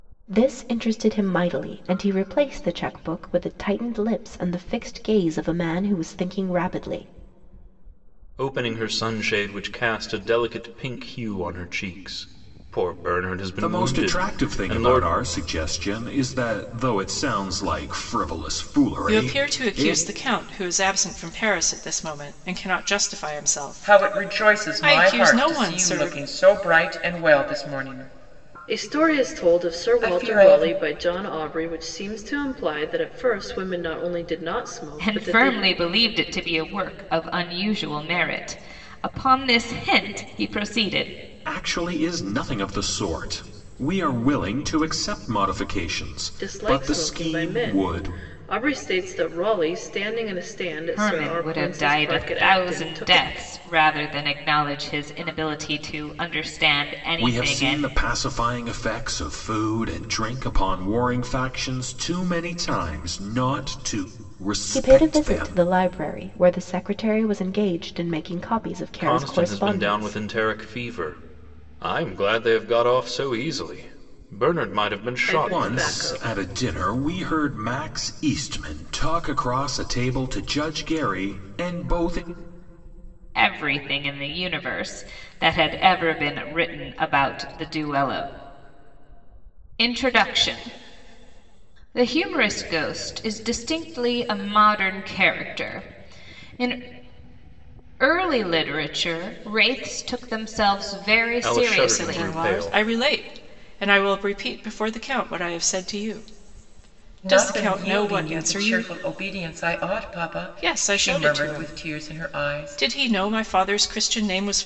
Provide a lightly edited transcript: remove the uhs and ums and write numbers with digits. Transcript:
This interested him mightily, and he replaced the cheque book with the tightened lips and the fixed gaze of a man who was thinking rapidly. Opening her sunshade, which cast a delicate pink hue on her cheeks. Poor Bernard has been wounded. The most attractive thing about our suggestion is that, though it sounds like frivolous foolery... You appear to accuse the Count, who is absent from Paris at this moment, and cannot justify himself. How it rejoices my heart to see you looking so bright and well this morning. A story is told of Sir Walter Raleigh by John Aubrey, which seems to imply that at first women not only did not smoke, and firmly believed it to be a work of unusual merit. Upon this hint, he proceeded. Actually is nothing of the sort. We are willing to accept modifications, but the scheme would... Aubrey states that Raleigh, standing in a stand at Sir Herman would have died 1,000 deaths rather than acknowledge his inability to understand anything. We have seen the pacifying effects of food and drink upon warring factions too many times not to respect them. He paid a visit to the library, where the secretary was engaged in making copies of Kara's correspondence. Constance has been down with enteric fever. I'm glad they have got off so easily. Bernard might have been shot. Once, at a dinner, we heard Max Eastman talk across a table to Judge Gary, and both... everything in the universe that had ever been written about the duello. Introduction. The humorous ghost is distinctly a modern character. In early literature, wraiths took themselves very seriously. I relate. And I will repeat before the Count what I have said to you. Does the Count know what answer you... cheerful obedience I ought, Papa. Yes, I showed it to him. She murmured with tears in her eyes. Did he know my father's Christian name was